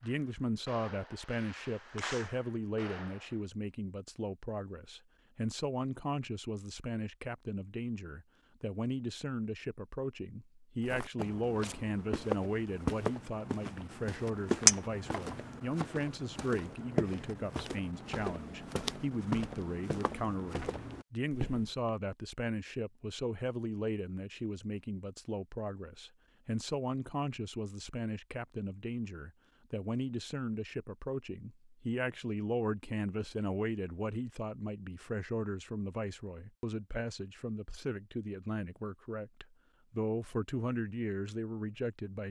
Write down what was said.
The Englishman saw that the Spanish ship was so heavily laden that she was making but slow progress, and so unconscious was the Spanish captain of danger that when he discerned a ship approaching, he actually lowered canvas and awaited what he thought might be fresh orders from the Viceroy. Young Francis Drake eagerly took up Spain's challenge. He would meet the raid with counter-raid. The Englishman saw that the Spanish ship was so heavily laden that she was making but slow progress, and so unconscious was the Spanish captain of danger that when he discerned a ship approaching, he actually lowered canvas and awaited what he thought might be fresh orders from the Viceroy. The supposed passage from the Pacific to the Atlantic were correct, though for 200 years they were rejected by